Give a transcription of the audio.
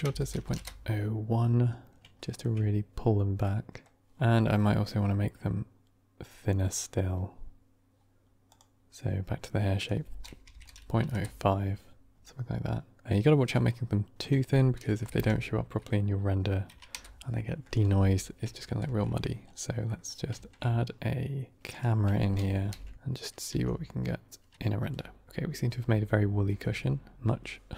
Short test 0.01 just to really pull them back. And I might also want to make them thinner still. So back to the hair shape, 0.05, something like that. You got to watch out making them too thin, because if they don't show up properly in your render and they get denoised, it's just going to look real muddy. So let's just add a camera in here and just see what we can get in a render. Okay, we seem to have made a very woolly cushion, much